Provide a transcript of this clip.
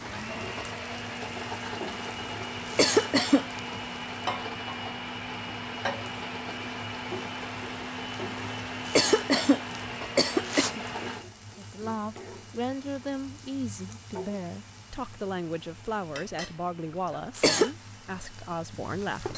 His love rendered them easy to bear. "Talk the language of flowers at Boggley Wollah, Ceddie?" asked Osborne, laughing.